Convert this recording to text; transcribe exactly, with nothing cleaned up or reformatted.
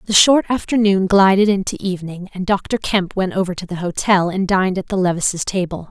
The short afternoon glided into evening, and Doctor Kemp went over to the hotel and dined at the Levises' table.